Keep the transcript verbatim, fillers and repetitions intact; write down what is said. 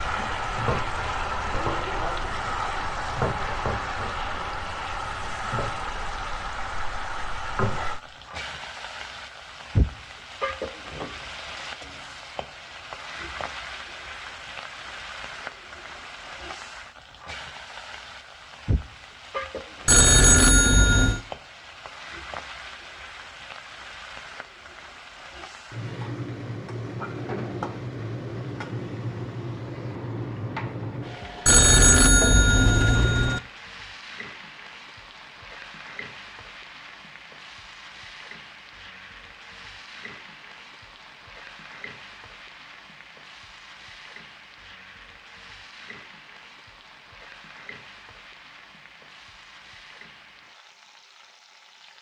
(no speech)